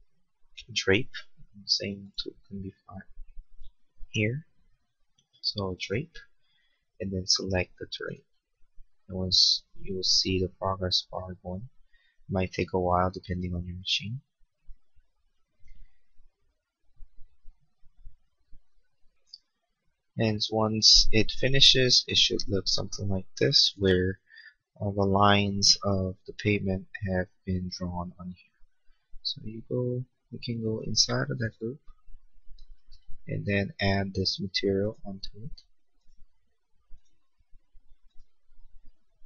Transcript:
drape. Same tool can be found here. So drape, and then select the terrain. And once you will see the progress bar going, it might take a while depending on your machine. And once it finishes, it should look something like this, where all the lines of the pavement have been drawn on here. So you can go inside of that group and then add this material onto it.